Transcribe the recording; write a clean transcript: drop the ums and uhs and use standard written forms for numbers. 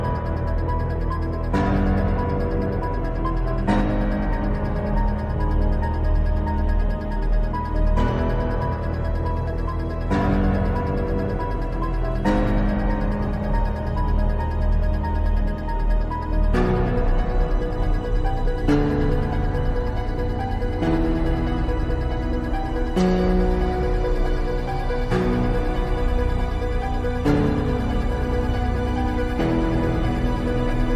(no speech)